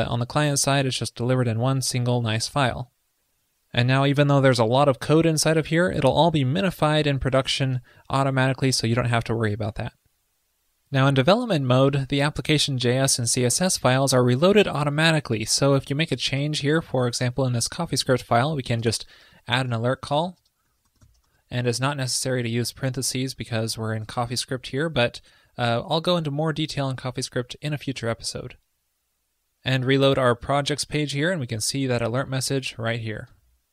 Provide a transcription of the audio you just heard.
On the client side, it's just delivered in one single nice file. And now, even though there's a lot of code inside of here, it'll all be minified in production automatically, so you don't have to worry about that. Now in development mode, the application.js and CSS files are reloaded automatically. So if you make a change here, for example, in this CoffeeScript file, we can just add an alert call. And it's not necessary to use parentheses because we're in CoffeeScript here, but I'll go into more detail in CoffeeScript in a future episode. And reload our projects page here, and we can see that alert message right here.